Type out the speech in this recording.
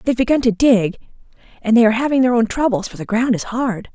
They've begun to dig, and they are having their own troubles, for the ground is hard.